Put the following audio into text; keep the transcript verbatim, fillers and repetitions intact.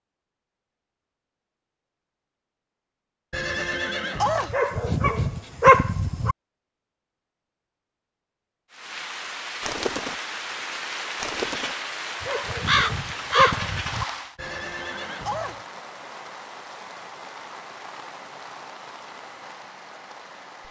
(no speech)